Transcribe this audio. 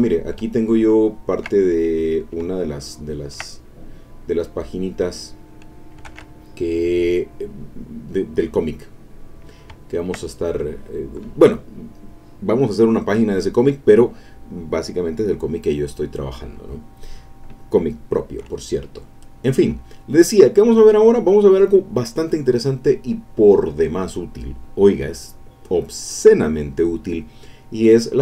Mire, aquí tengo yo parte de una de las paginitas del cómic que vamos a estar, bueno, vamos a hacer una página de ese cómic, pero básicamente es el cómic que yo estoy trabajando, ¿no? Cómic propio, por cierto. En fin, les decía, ¿qué vamos a ver ahora? Vamos a ver algo bastante interesante y por demás útil. Oiga, es obscenamente útil y es la